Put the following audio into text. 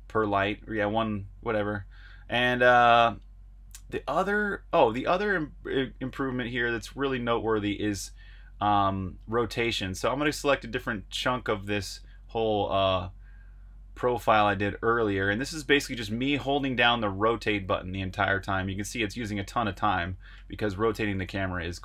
per light. Yeah, 1 whatever. And the other improvement here that's really noteworthy is rotation. So I'm going to select a different chunk of this whole profile I did earlier, and this is basically just me holding down the rotate button the entire time. You can see it's using a ton of time because rotating the camera is